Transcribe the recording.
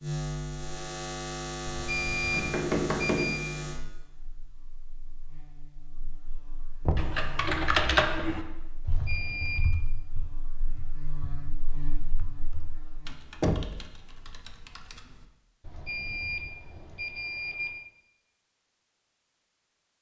(no speech)